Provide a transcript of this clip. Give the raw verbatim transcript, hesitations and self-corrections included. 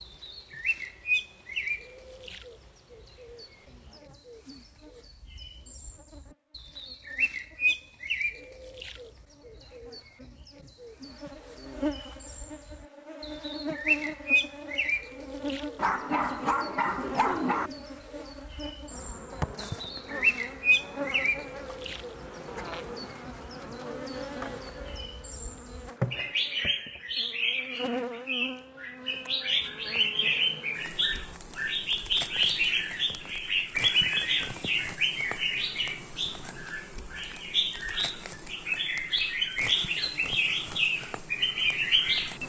(no speech)